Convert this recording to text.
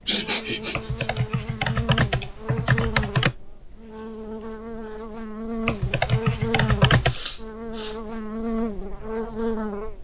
(no speech)